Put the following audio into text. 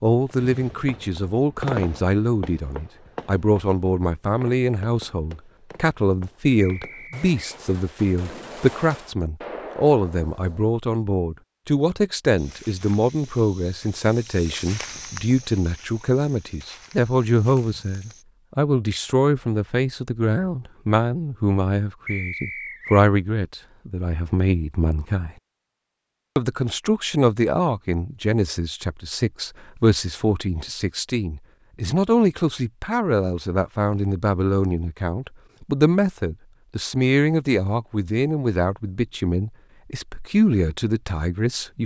All the living creatures of all kinds I loaded on it. I brought on board my family and household, cattle of the field, beasts of the field, the craftsmen, all of them I brought on board. To what extent is the modern progress in sanitation due to natural calamities? Therefore Jehovah said, I will destroy from the face of the ground man whom I have created, for I regret that I have made mankind. Of the construction of the ark in Genesis chapter 6, verses 14 to 16, is not only closely parallel to that found in the Babylonian account, but the method, the smearing of the ark within and without with bitumen, is peculiar to the Tigris,